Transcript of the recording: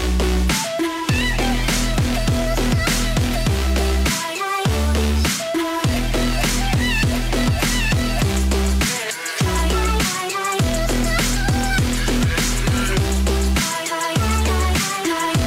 (no speech)